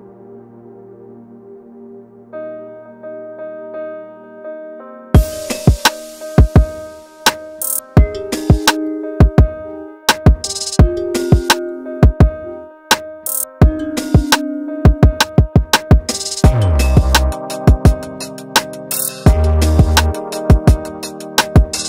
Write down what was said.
(no speech)